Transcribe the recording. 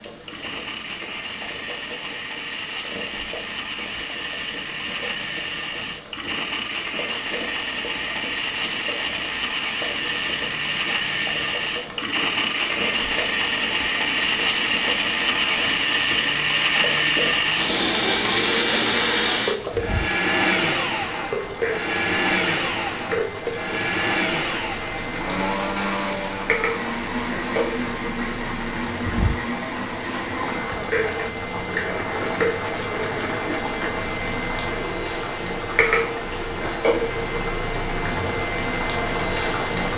(no speech)